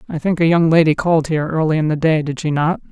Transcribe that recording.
I think a young lady called here early in the day, did she not?